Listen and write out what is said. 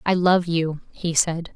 "I love you," he said.